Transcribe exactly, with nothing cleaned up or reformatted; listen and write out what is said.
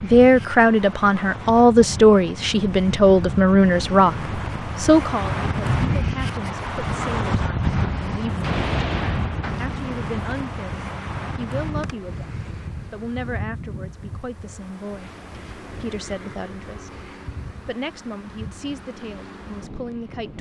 There crowded upon her all the stories she had been told of Marooner's Rock, so called because evil captains put sailors on it and leave them there. After you have been unfair to him, he will love you again, but will never afterwards be quite the same boy, Peter said without interest. But next moment he had seized the tail and was pulling the kite